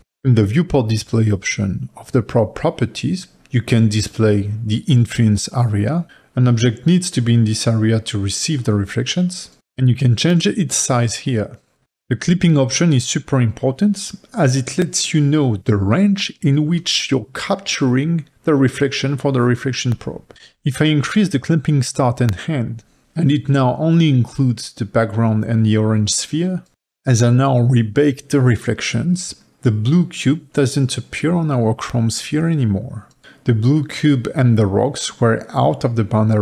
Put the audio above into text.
In the viewport display option of the prop properties, you can display the influence area. An object needs to be in this area to receive the reflections, and you can change its size here. The clipping option is super important as it lets you know the range in which you're capturing the reflection for the reflection probe. If I increase the clipping start and end, and it now only includes the background and the orange sphere, as I now rebake the reflections, the blue cube doesn't appear on our chrome sphere anymore. The blue cube and the rocks were out of the boundary